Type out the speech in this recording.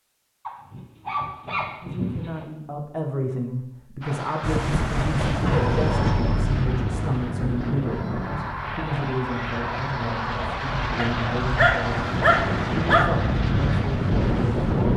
You cannot eat up everything because objects producing digestion in which stomachs are included because it is important.